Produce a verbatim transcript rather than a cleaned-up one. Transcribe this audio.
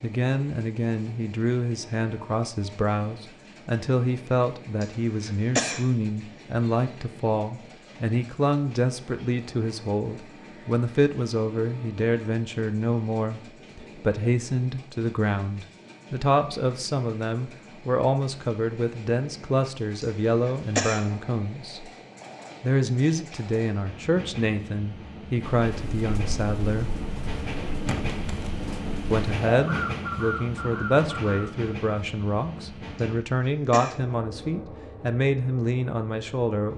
Again and again he drew his hand across his brows, until he felt that he was near swooning and like to fall, and he clung desperately to his hold. When the fit was over, he dared venture no more, but hastened to the ground. The tops of some of them were almost covered with dense clusters of yellow and brown cones. "There is music today in our church, Nathan," he cried to the young saddler. Went ahead, looking for the best way through the brush and rocks, then returning got him on his feet and made him lean on my shoulder